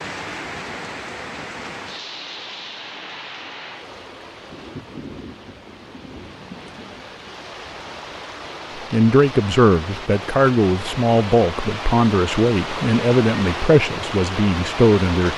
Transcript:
And Drake observed that cargo of small bulk but ponderous weight, and evidently precious, was being stowed under